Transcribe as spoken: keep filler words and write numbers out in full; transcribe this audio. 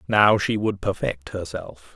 Now she would perfect herself.